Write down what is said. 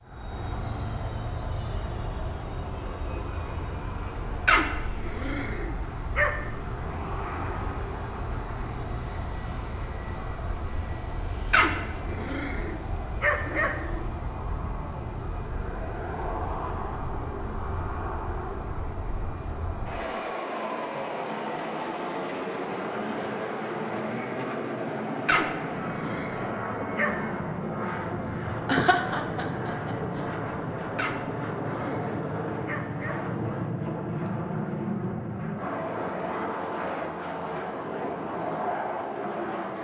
(no speech)